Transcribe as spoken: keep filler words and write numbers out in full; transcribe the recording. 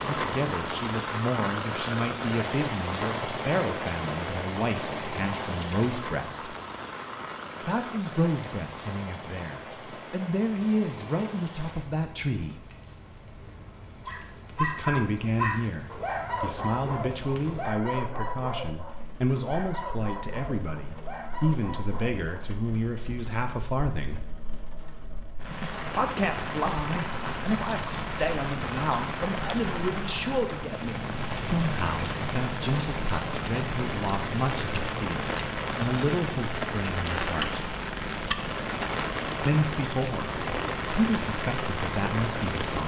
Put together, she looked more as if she might be a big member of the sparrow family than a white, handsome Rosebreast. That is Rosebreast sitting up there, and there he is, right in the top of that tree. His cunning began here. He smiled habitually by way of precaution, and was almost polite to everybody, even to the beggar to whom he refused half a farthing. I can't fly, and if I have to stay on the ground, some enemy will be sure to get me. Somehow, that gentle touch, Redcoat lost much of his fear, and a little hope sprang in his heart. Minutes before, Peter suspected that that must be the song